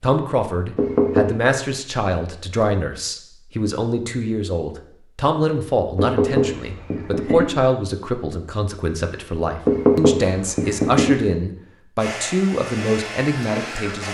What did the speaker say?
Tom Crawford had the master's child to dry nurse. He was only 2 years old. Tom let him fall, not intentionally, but the poor child was a crippled in consequence of it for life. The dance is ushered in by two of the most enigmatic pages of